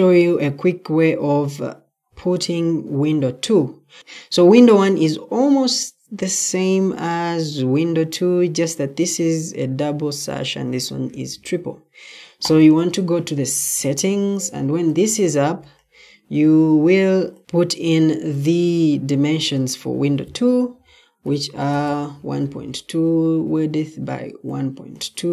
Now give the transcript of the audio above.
show you a quick way of putting window 2. So window 1 is almost the same as window 2, just that this is a double sash and this one is triple. So you want to go to the settings, and when this is up, you will put in the dimensions for window 2, which are 1.2 width by 1.2.